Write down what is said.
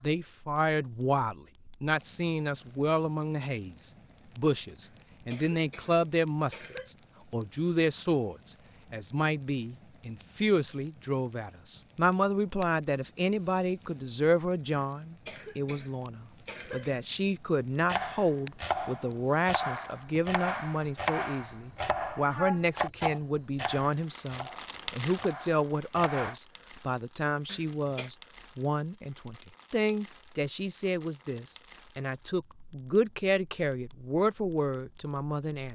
They fired wildly, not seeing us well among the haze, bushes, and then they clubbed their muskets, or drew their swords, as might be, and furiously drove at us. My mother replied that if anybody could deserve her John, it was Lorna, but that she could not hold with the rashness of giving up money so easily, while her next of kin would be John himself, and who could tell what others by the time she was 21. The thing that she said was this, and I took good care to carry it word for word to my mother and Annie.